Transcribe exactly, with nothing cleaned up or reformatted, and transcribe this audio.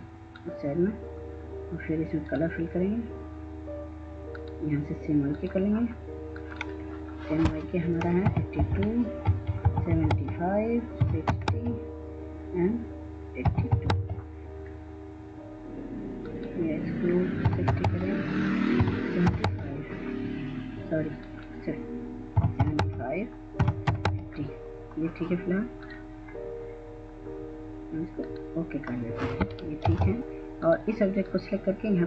उस साइड में, और फिर इसमें कलर फिल करेंगे। यहाँ से सेम वाई के कर लेंगे। सेम वाई के हमारा है eighty two, seventy five, sixty and eighty two. ये इसको सिक्सटी करें, seventy five, sorry seventy five, eighty, ये ठीक है। फिलहाल इसको ओके कर लेते हैं, ये ठीक है। और इस सब्जेक्ट को सिलेक्ट करके यहाँ